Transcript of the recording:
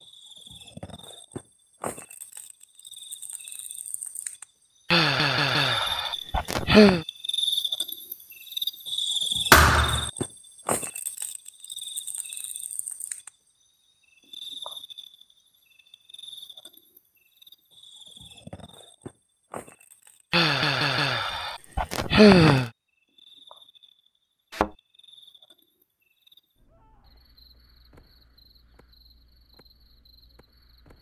(no speech)